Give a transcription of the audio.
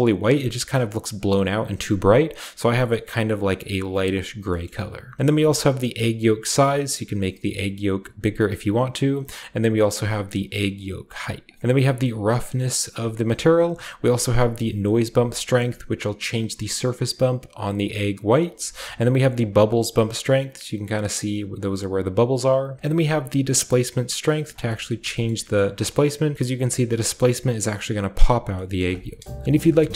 fully white, it just kind of looks blown out and too bright. So I have it kind of like a lightish gray color. And then we also have the egg yolk size. You can make the egg yolk bigger if you want to. And then we also have the egg yolk height. And then we have the roughness of the material. We also have the noise bump strength, which will change the surface bump on the egg whites. And then we have the bubbles bump strength. So you can kind of see those are where the bubbles are. And then we have the displacement strength to actually change the displacement, because you can see the displacement is actually going to pop out the egg yolk. And if you'd like